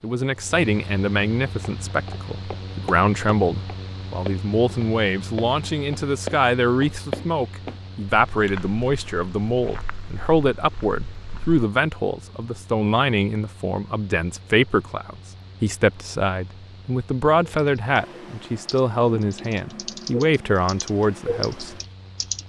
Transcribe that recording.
It was an exciting and a magnificent spectacle. The ground trembled, while these molten waves, launching into the sky their wreaths of smoke, evaporated the moisture of the mold and hurled it upward through the vent holes of the stone lining in the form of dense vapor clouds. He stepped aside, and with the broad feathered hat, which he still held in his hand, he waved her on towards the house.